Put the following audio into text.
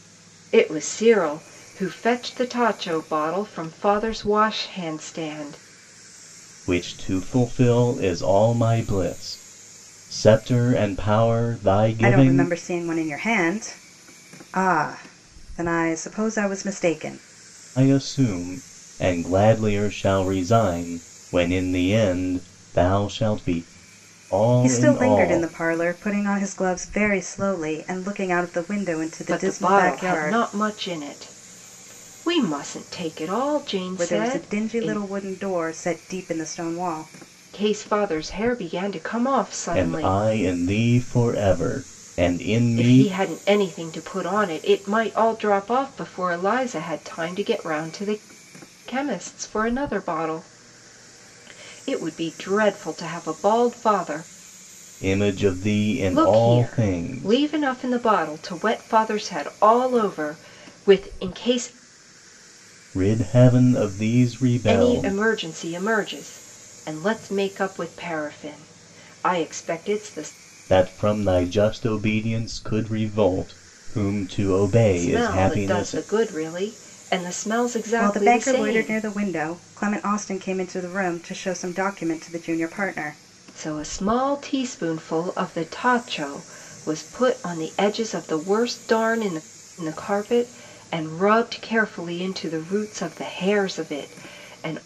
It was Cyril, who fetched the Tacho bottle from Father's wash-hand stand. Which to fulfill is all my bliss. Scepter and power thy giving... I don't remember seeing one in your hand. Ah, then I suppose I was mistaken. I assume, and gladlier shall resign, when in the end thou shalt be all. He still lingered in the parlor, putting on his gloves very slowly and looking out of the window into the dismal backyard. But the bottle had not much in it. We mustn't take it all, Jane said. Where there was a dingy little wooden door set deep in the stone wall. Kay's father's hair began to come off suddenly. And I in thee forever, and in me... If he hadn't anything to put on it, it might all drop off before Eliza had time to get round to the chemist's for another bottle. It would be dreadful to have a bald father. Image of thee in all things. Leave enough in the bottle to wet Father's head all over, in case... Rid heaven of these rebels. Any emergency emerges. And let's make up with paraffin. I expect it's the... That from thy just obedience could revolt, whom to obey is happiness. It does the good, really. And the smell's exactly the same. While the banker loitered near the window, Clement Austin came into the room to show some document to the junior partner. So a small teaspoonful of the Tacho was put on the edges of the worst darn in the carpet and rubbed carefully into the roots of the hairs of it, and